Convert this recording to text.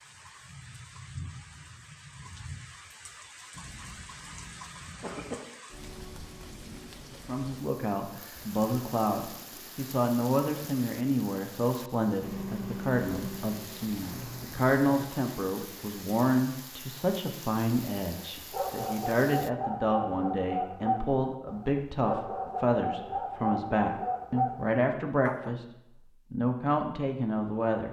From his lookout, above the clouds, he saw no other singer anywhere so splendid as the Cardinal of the scene. The Cardinal's temper was worn to such a fine edge that he darted at the dove one day and pulled a big tuft of feathers from his back. Right after breakfast, no count taken of the weather,